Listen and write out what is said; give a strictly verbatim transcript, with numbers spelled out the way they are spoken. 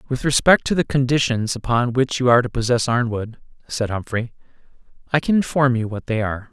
"With respect to the conditions upon which you are to possess Arnwood," said Humphrey, "I can inform you what they are.